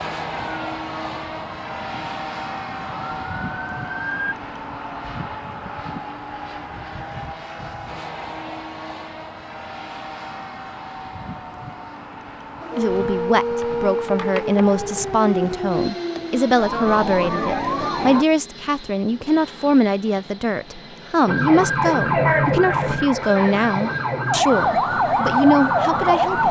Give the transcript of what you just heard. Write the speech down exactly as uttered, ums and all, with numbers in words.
It will be wet, broke from her in a most desponding tone. Isabella corroborated it. My dearest Catherine, you cannot form an idea of the dirt. Come, you must go. You cannot refuse going now. Sure. But you know, how could I help it?